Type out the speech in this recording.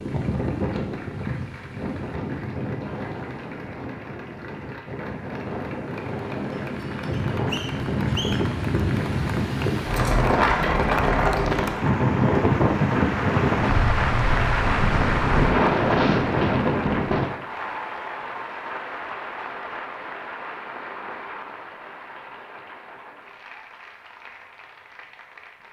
(no speech)